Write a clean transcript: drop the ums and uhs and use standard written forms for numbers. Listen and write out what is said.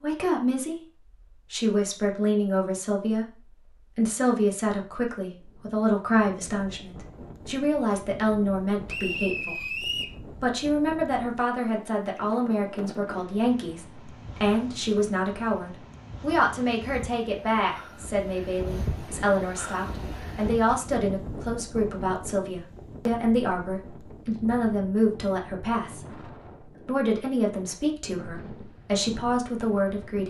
"Wake up, Missy," she whispered, leaning over Sylvia. And Sylvia sat up quickly, with a little cry of astonishment. She realized that Eleanor meant to be hateful. But she remembered that her father had said that all Americans were called Yankees, and she was not a coward. "We ought to make her take it back," said May Bailey, as Eleanor stopped, and they all stood in a close group about Sylvia and the arbor, and none of them moved to let her pass. Nor did any of them speak to her, as she paused with a word of greeting.